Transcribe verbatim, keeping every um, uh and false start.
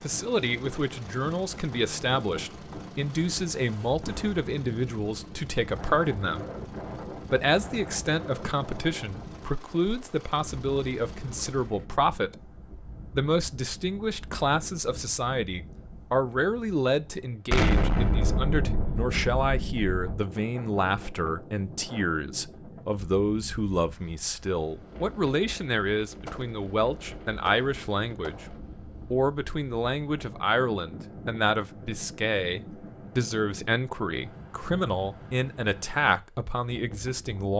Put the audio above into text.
facility with which journals can be established induces a multitude of individuals to take a part in them, but as the extent of competition precludes the possibility of considerable profit, the most distinguished classes of society are rarely led to engage in these undertakings. Nor shall I hear the vain laughter and tears of those who love me still. What relation there is between the Welsh and Irish language, or between the language of Ireland and that of Biscay, deserves enquiry. Criminal in an attack upon the existing law